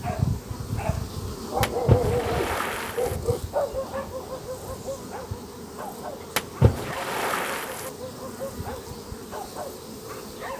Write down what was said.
(no speech)